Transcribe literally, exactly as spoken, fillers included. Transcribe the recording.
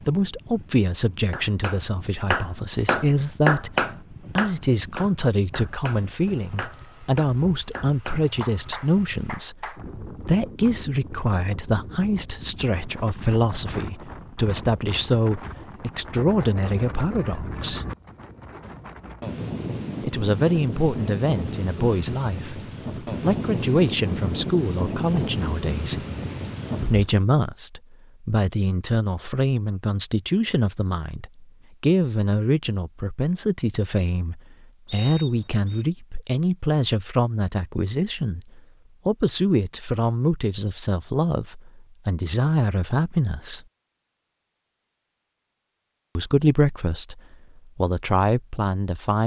The most obvious objection to the selfish hypothesis is that, as it is contrary to common feeling and our most unprejudiced notions, there is required the highest stretch of philosophy to establish so extraordinary a paradox. It was a very important event in a boy's life, like graduation from school or college nowadays. Nature must, by the internal frame and constitution of the mind, give an original propensity to fame, ere we can reap any pleasure from that acquisition, or pursue it from motives of self-love and desire of happiness. It was goodly breakfast, while the tribe planned a fine